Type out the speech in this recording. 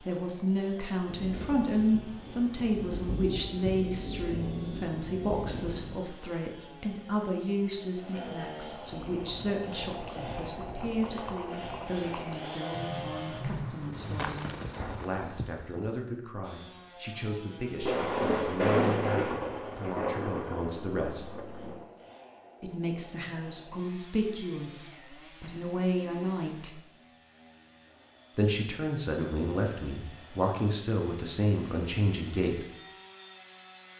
There was no counter in front, only some tables on which lay strewn fancy boxes of thread, and other useless knick-knacks to which certain shopkeepers appeared to cling though they can seldom harm customers for them. At last, after another good cry, she chose the biggest she could find and knelt on half of it, perched her book amongst the rest. It makes the house conspicuous, but in a way I like. Then she turned suddenly and left me, walking still with the same unchanging gait.